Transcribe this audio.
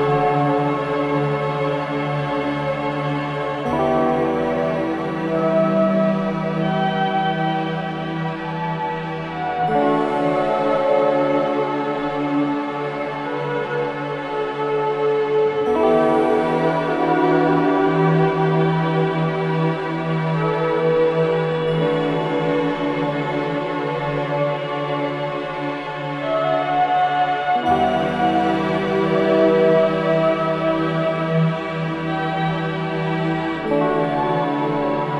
(no speech)